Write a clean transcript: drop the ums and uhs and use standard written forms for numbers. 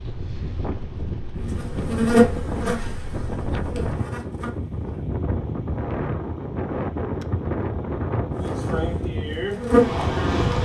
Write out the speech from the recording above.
This right here.